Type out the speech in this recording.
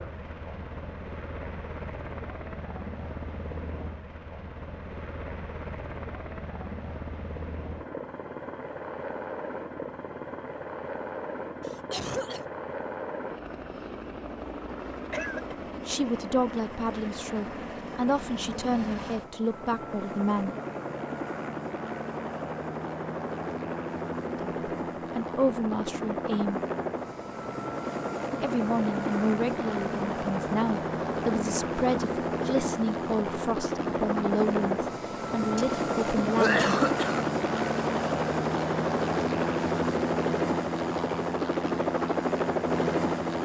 She with a dog-like paddling stroke, and often she turned her head to look backward at the man. An overmastering aim. Every morning, and more regularly than it comes now, there was a spread of glistening cold frost upon the lowlands and the little open land.